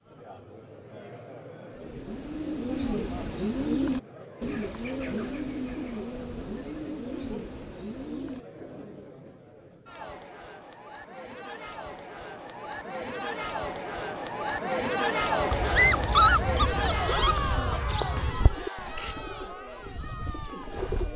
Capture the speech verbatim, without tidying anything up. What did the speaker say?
(no speech)